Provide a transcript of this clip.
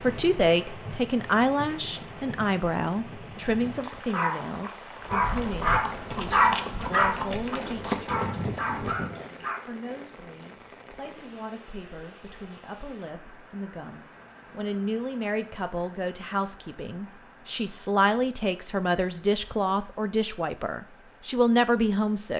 For toothache, take an eyelash, an eyebrow, trimmings of the fingernails, and toenails of the patient. Bore a hole in the beech tree. For nosebleed, place a wad of paper between the upper lip and the gum. When a newly married couple go to housekeeping, she slyly takes her mother's dishcloth or dish wiper. She will never be homesick.